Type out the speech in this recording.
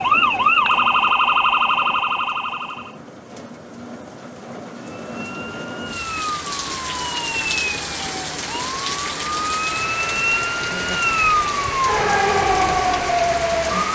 (no speech)